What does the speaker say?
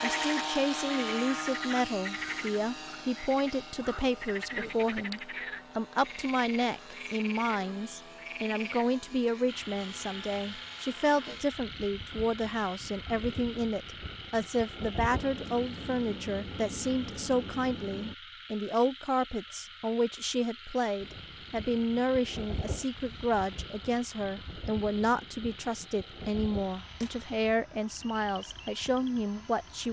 You're still chasing the elusive metal, Thea. He pointed to the papers before him. I'm up to my neck in mines, and I'm going to be a rich man someday. She felt differently toward the house and everything in it, as if the battered old furniture that seemed so kindly, and the old carpets on which she had played, had been nourishing a secret grudge against her and were not to be trusted anymore. A bunch of hair and smiles had shown him what she